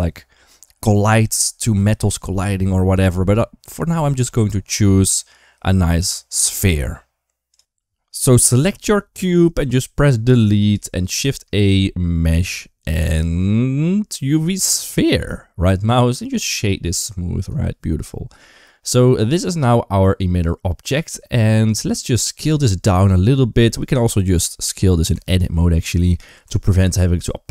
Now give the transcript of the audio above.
like collides, two metals colliding or whatever, but for now I'm just going to choose a nice sphere. So select your cube and just press delete and shift A, mesh and UV sphere. Right mouse and just shade this smooth, right? Beautiful. So this is now our emitter object, and let's just scale this down a little bit. We can also just scale this in edit mode actually to prevent having to